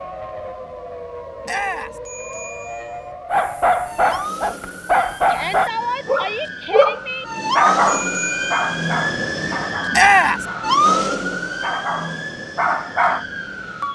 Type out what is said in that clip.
Are you kidding me?